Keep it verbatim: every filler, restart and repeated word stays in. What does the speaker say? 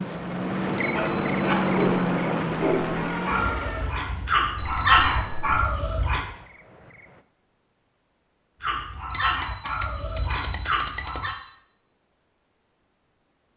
(no speech)